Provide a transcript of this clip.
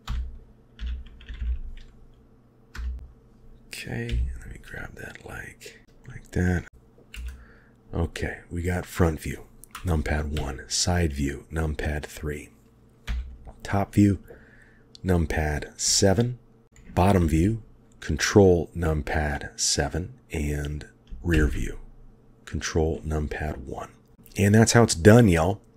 Okay, let me grab that like that. Okay, we got front view, numpad 1, side view, numpad 3, top view, numpad 7, bottom view, control numpad 7, and rear view, control numpad 1. And that's how it's done, y'all.